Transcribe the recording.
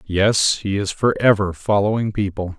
Yes, he is forever following people.